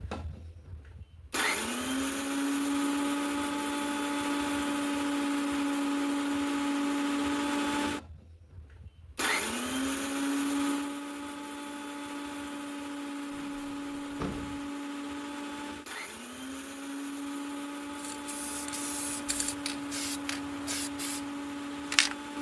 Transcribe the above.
(no speech)